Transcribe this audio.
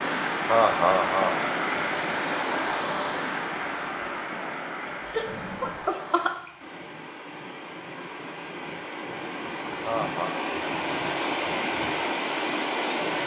(no speech)